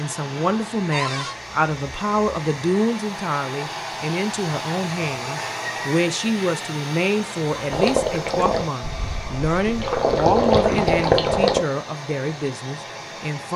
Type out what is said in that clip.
in some wonderful manner out of the power of the dunes entirely and into her own hands, where she was to remain for at least a 12th month, learning all Mother and Annie could teach her of dairy business, and